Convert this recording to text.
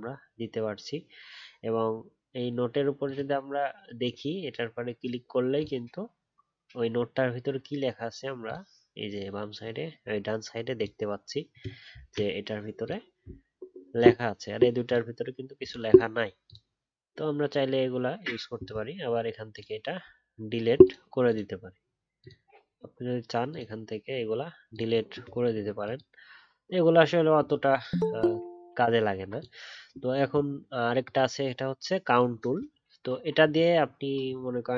আমরা দিতে পারছি। এবং এই নোটের উপর যদি আমরা দেখি, এটার পরে ক্লিক করলেই কিন্তু ওই নোটটার ভিতরে কি লেখা আছে আমরা এই যে বাম সাইডে ডান সাইডে দেখতে পাচ্ছি যে এটার ভিতরে লেখা আছে, আর এই দুটার ভিতরে কিন্তু কিছু লেখা নাই। তো আমরা চাইলে এগুলা ইউজ করতে পারি, আবার এখান থেকে এটা ডিলিট করে দিতে পারি। আপনি যদি চান এখান থেকে এগুলা ডিলিট করে দিতে পারেন। এগুলো আসলে অতটা কাজে লাগে না। তো এখন আরেকটা আছে, এটা হচ্ছে কাউন্ট টুল। তো এটা দিয়ে আপনি মনে করেন